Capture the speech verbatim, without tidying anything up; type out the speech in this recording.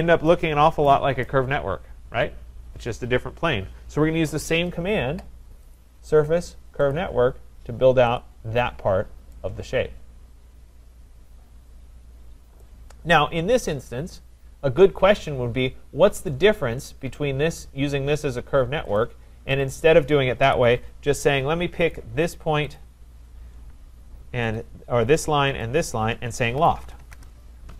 end up looking an awful lot like a curved network, right? It's just a different plane. So we're going to use the same command, surface curved network, to build out that part of the shape. Now, in this instance, a good question would be, what's the difference between this, using this as a curved network, and instead of doing it that way, just saying, let me pick this point and or this line and this line, and saying loft.